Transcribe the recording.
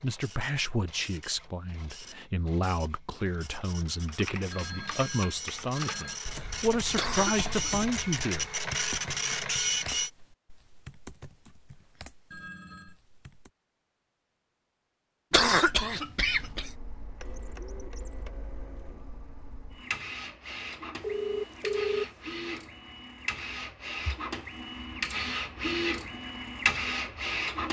"Mr. Bashwood," she exclaimed, in loud, clear tones indicative of the utmost astonishment. "What a surprise to find you here!"